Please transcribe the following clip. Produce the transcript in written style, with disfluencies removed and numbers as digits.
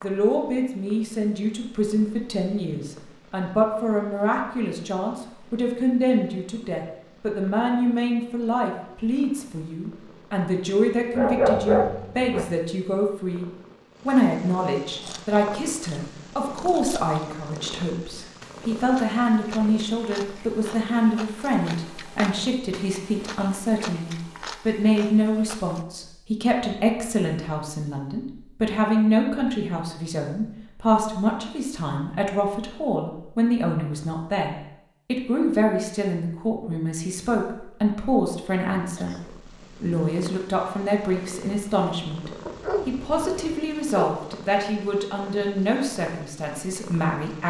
The law bids me send you to prison for 10 years, and but for a miraculous chance would have condemned you to death. But the man you maimed for life pleads for you, and the jury that convicted you begs that you go free. When I acknowledged that I kissed her, of course I encouraged hopes. He felt a hand upon his shoulder that was the hand of a friend, and shifted his feet uncertainly, but made no response. He kept an excellent house in London, but having no country house of his own, passed much of his time at Rufford Hall when the owner was not there. It grew very still in the courtroom as he spoke, and paused for an answer. Lawyers looked up from their briefs in astonishment. He positively resolved that he would under no circumstances marry